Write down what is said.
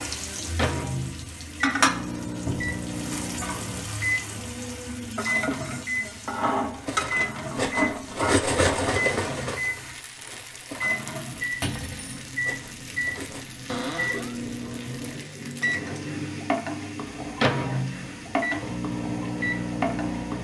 (no speech)